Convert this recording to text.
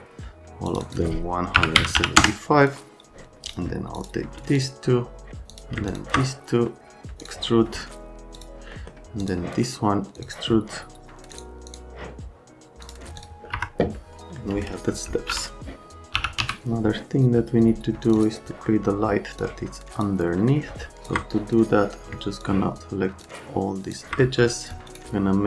all of them 175, and then I'll take these two, and then these two, extrude, and then this one, extrude, and we have the steps. Another thing that we need to do is to create a light that is underneath. So to do that, I'm just gonna select all these edges, I'm gonna